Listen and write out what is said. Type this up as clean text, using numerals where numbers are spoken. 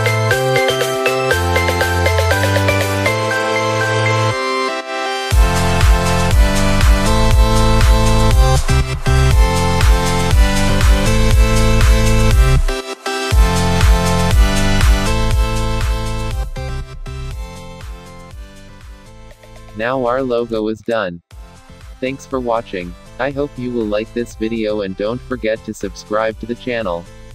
Now our logo is done. Thanks for watching. I hope you will like this video and don't forget to subscribe to the channel.